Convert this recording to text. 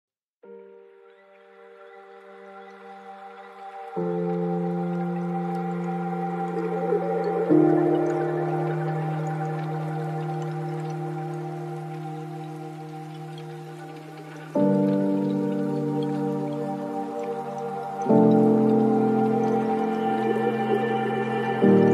(no speech)